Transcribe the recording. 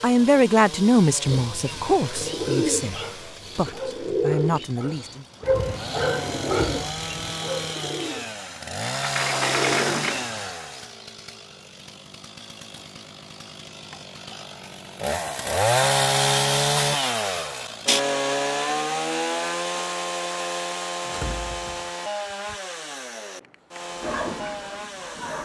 I am very glad to know, Mr. Moss, of course, you say. But I am not in the least...